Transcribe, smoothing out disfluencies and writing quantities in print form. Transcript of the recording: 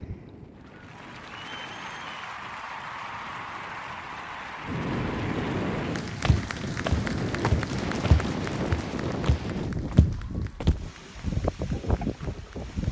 (no speech)